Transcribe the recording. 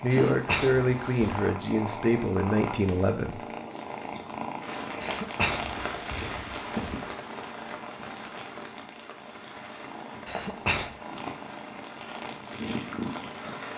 New York thoroughly cleaned her Aegean staple in 1911.